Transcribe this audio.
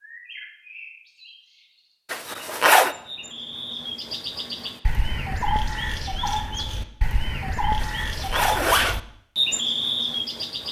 (no speech)